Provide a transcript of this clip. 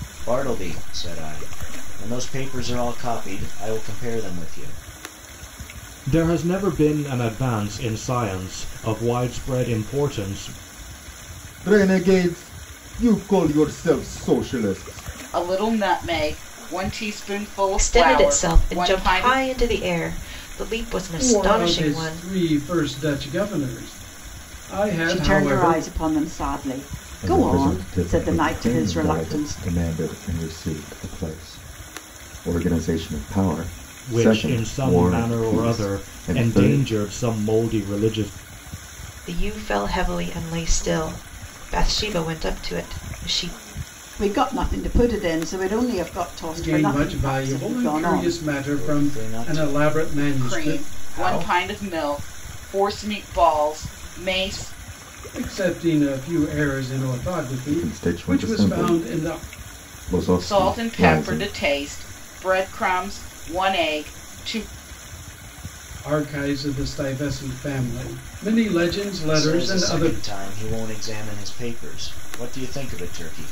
Bartleby, said I, when those papers are all copied, I will compare them with you. There has never been an advance in science of widespread importance. Renegades, you call yourselves socialists. A little nutmeg, 1 teaspoonful of flour, extended itself and jumped high into the air. The leap was an astonishing one. 3 first Dutch governors. I had, she turned her eyes upon them sadly. Go on, said the knight to his reluctance. Commanded and received the place. Organization of power. Which, second, in some manner or other, endangered some moldy religious. The ewe fell heavily and lay still. Bathsheba went up to it. We got nothing to put it in, so we'd only have got tossed for nothing. Much valuable and curious matter from an elaborate manuscript. Cream, 1 pint of milk, 4 meatballs, mace. Excepting a few errors in orthography, which was found in the salt and pepper to taste, breadcrumbs, 1 egg, 2 archives of the Stuyvesant family, many legends, letters, and other. Second time he won't examine his papers. What do you think of it, Turkey?